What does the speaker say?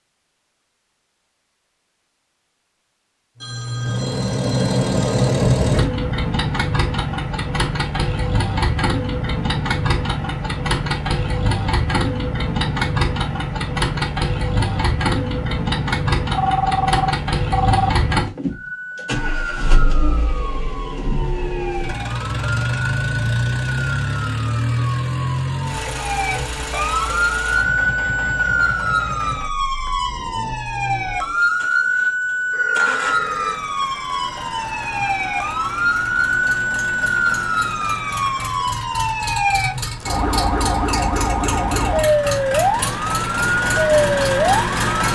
(no speech)